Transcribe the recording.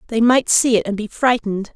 They might see it and be frightened.